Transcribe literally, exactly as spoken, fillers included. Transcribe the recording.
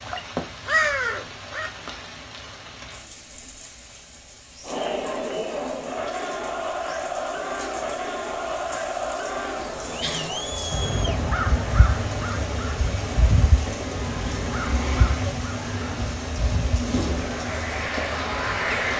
(no speech)